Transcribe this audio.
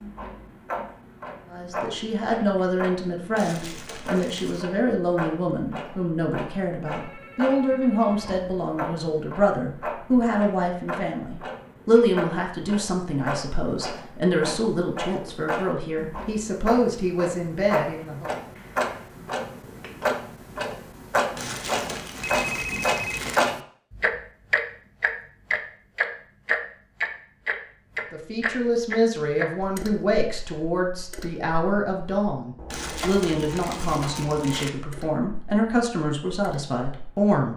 That she had no other intimate friend, and that she was a very lonely woman whom nobody cared about. The old Irving homestead belonged to his older brother, who had a wife and family. Lillian will have to do something, I suppose, and there is so little chance for a girl here. He supposed he was in bed in the hall. The featureless misery of one who wakes towards the hour of dawn. Lillian did not promise more than she could perform, and her customers were satisfied. Orm